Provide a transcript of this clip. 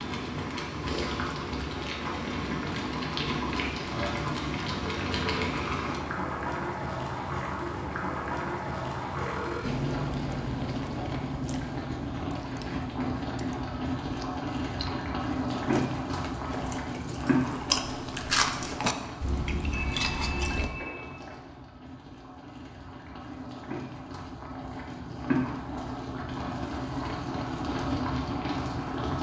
(no speech)